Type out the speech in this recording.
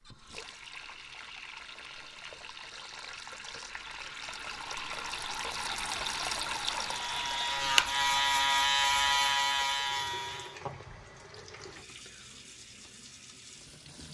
(no speech)